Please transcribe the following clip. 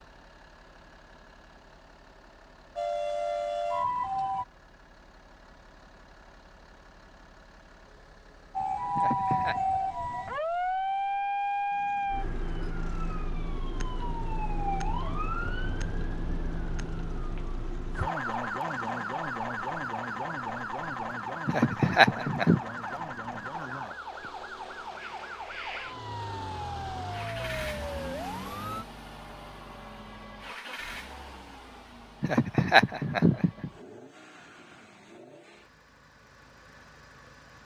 (no speech)